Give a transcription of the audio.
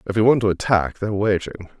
If we want to attack, they're waging.